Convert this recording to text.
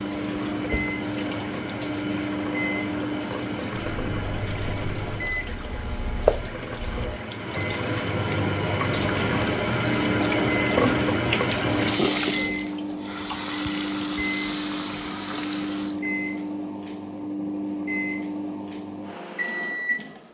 (no speech)